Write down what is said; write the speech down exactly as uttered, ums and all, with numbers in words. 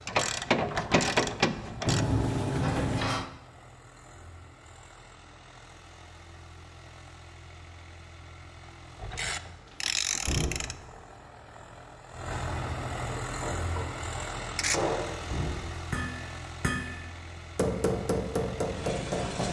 (no speech)